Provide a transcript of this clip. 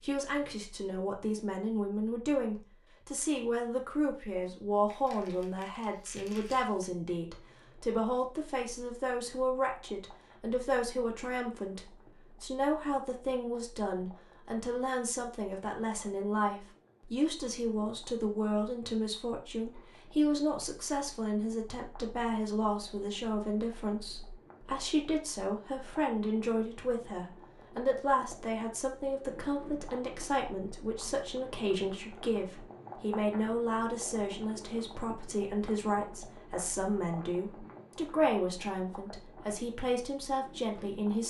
She was anxious to know what these men and women were doing, to see whether the croupiers wore horns on their heads and were devils indeed, to behold the faces of those who were wretched and of those who were triumphant, to know how the thing was done, and to learn something of that lesson in life. Used as he was to the world and to misfortune, he was not successful in his attempt to bear his loss with a show of indifference. As she did so, her friend enjoyed it with her, and at last they had something of the comfort and excitement which such an occasion should give. He made no loud assertion as to his property and his rights, as some men do. Mr. Gray was triumphant, as he placed himself gently in his